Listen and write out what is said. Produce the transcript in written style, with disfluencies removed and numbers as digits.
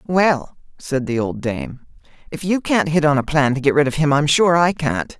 "Well," said the old dame, "if you can't hit on a plan to get rid of him, I'm sure I can't."